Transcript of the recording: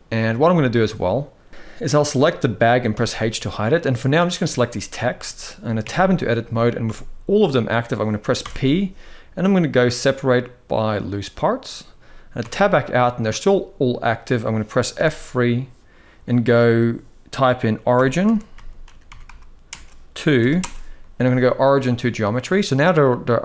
And what I'm going to do as well is I'll select the bag and press H to hide it. And for now, I'm just going to select these texts. I'm going to tab into edit mode, and with all of them active, I'm going to press P, and I'm going to go separate by loose parts. And I tab back out, and they're still all active. I'm going to press F3 and go type in origin to, and I'm going to go origin to geometry. So now they're